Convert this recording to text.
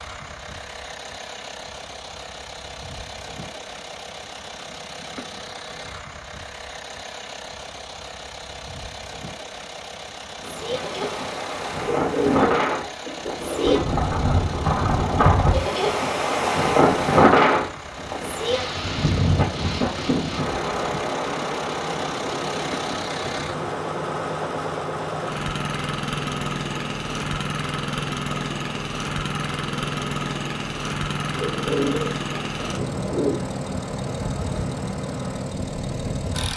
(no speech)